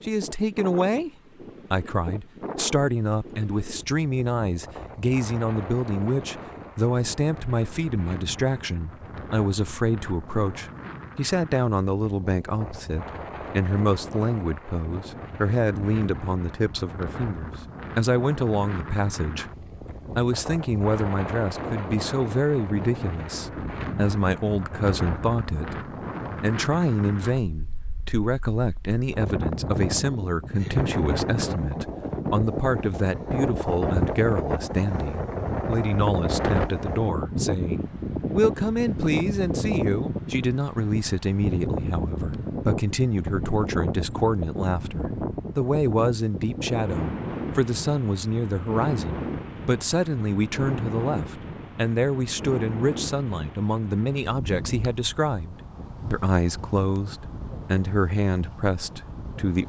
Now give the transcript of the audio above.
'She is taken away?' I cried, starting up, and with streaming eyes gazing on the building, which, though I stamped my feet in my distraction, I was afraid to approach. She sat down on the little bank opposite, in her most languid pose, her head leaned upon the tips of her fingers. As I went along the passage, I was thinking whether my dress could be so very ridiculous as my old cousin thought it, and trying in vain to recollect any evidence of a similar contemptuous estimate on the part of that beautiful and garrulous dandy. Lady Knollys tapped at the door, saying 'Will come in, please, and see you.' She did not release it immediately, however, but continued her torture in discordant laughter. The way was in deep shadow, for the sun was near the horizon, but suddenly we turned to the left, and there we stood in rich sunlight among the many objects he had described. Her eyes closed, and her hand pressed to the